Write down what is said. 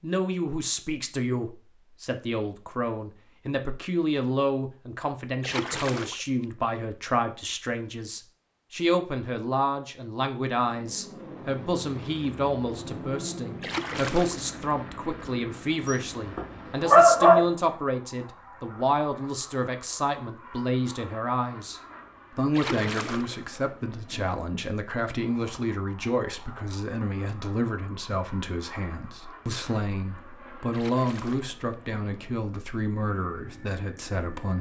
"Know you who speaks to you?" said the old crone, in the peculiar low and confidential tone assumed by her tribe to strangers. She opened her large and languid eyes; her bosom heaved almost to bursting; her pulses throbbed quickly and feverishly; and as the stimulant operated, the wild lustre of excitement blazed in her eyes. Stung with anger, Bruce accepted the challenge, and the crafty English leader rejoiced because his enemy had delivered himself into his hands. He was slain, but alone Bruce struck down and killed the 3 murderers that had set upon